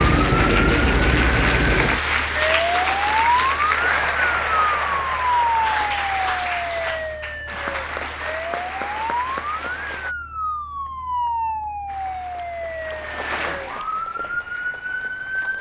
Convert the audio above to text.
(no speech)